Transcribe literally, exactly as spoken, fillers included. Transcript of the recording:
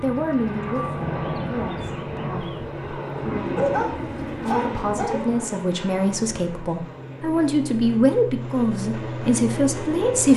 There were maybe with yes, um, all the positiveness of which Marius was capable. I want you to be well because, in the first place, if